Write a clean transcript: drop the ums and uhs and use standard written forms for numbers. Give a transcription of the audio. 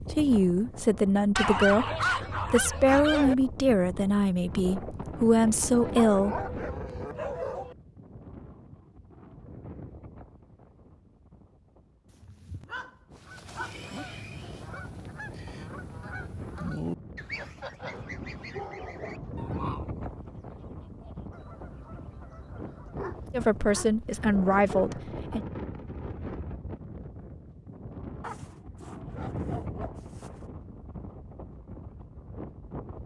"To you," said the nun to the girl, "the sparrow may be dearer than I may be, who am so ill." Of a person is unrivaled, and